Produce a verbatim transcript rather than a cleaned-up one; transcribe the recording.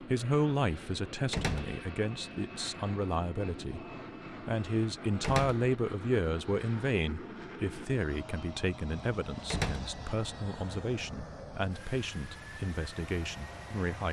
His whole life is a testimony against its unreliability, and his entire labour of years were in vain if theory can be taken in evidence against personal observation and patient investigation. Maria